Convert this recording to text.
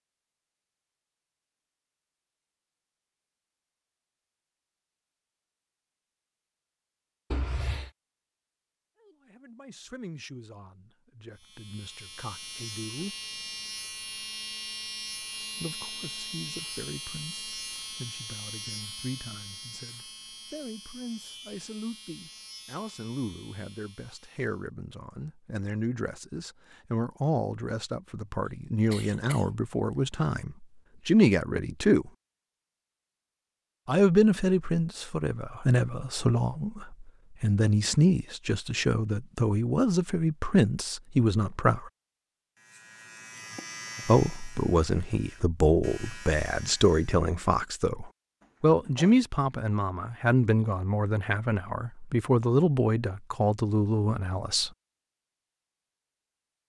I haven't my swimming shoes on, objected Mr. Cock-a-Doodle. But of course he's a fairy prince. Then she bowed again 3 times and said, "Fairy prince, I salute thee." Alice and Lulu had their best hair ribbons on and their new dresses, and were all dressed up for the party nearly an hour before it was time. Jimmy got ready too. "I have been a fairy prince forever and ever so long." And then he sneezed, just to show that though he was a fairy prince, he was not proud. Oh, but wasn't he the bold, bad storytelling fox, though? Well, Jimmy's papa and mama hadn't been gone more than half an hour before the little boy duck called to Lulu and Alice.